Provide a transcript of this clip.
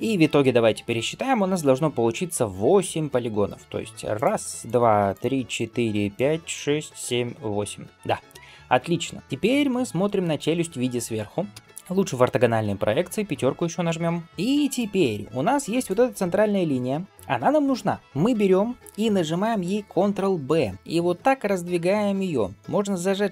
И в итоге давайте пересчитаем, у нас должно получиться 8 полигонов. То есть 1, 2, 3, 4, 5, 6, 7, 8. Да, отлично. Теперь мы смотрим на челюсть в виде сверху. Лучше в ортогональной проекции, 5 еще нажмем. И теперь у нас есть вот эта центральная линия. Она нам нужна. Мы берем и нажимаем ей Ctrl-B. И вот так раздвигаем ее. Можно зажать